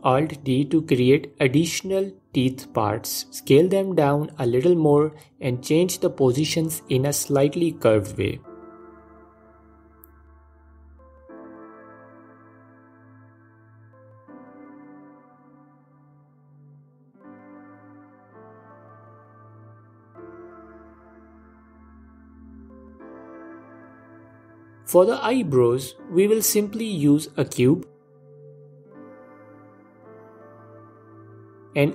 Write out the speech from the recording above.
Alt-D to create additional teeth parts. Scale them down a little more and change the positions in a slightly curved way. For the eyebrows, we will simply use a cube and